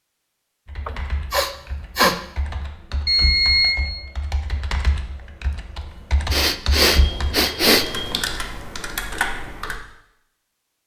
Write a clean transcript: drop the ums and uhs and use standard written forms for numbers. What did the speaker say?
(no speech)